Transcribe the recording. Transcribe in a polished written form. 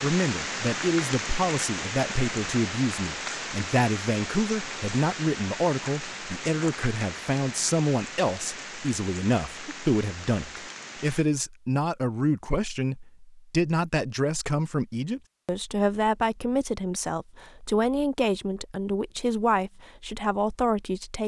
Remember that it is the policy of that paper to abuse me, and that if Vancouver had not written the article, the editor could have found someone else easily enough who would have done it. If it is not a rude question, did not that dress come from Egypt? To have thereby committed himself to any engagement under which his wife should have authority to take